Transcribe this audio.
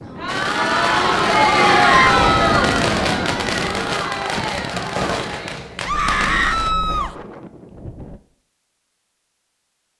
(no speech)